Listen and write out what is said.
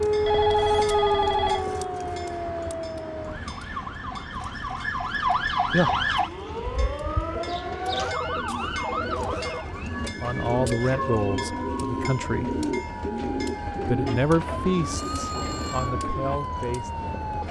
Yeah. On all the rent rolls of the country. But it never feasts on the pale-faced